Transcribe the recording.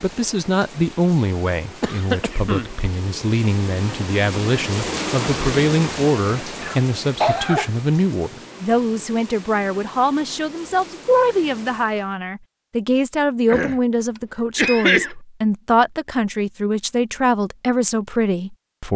But this is not the only way in which public opinion is leading men to the abolition of the prevailing order and the substitution of a new order. Those who enter Briarwood Hall must show themselves worthy of the high honor. They gazed out of the open windows of the coach doors and thought the country through which they traveled ever so pretty.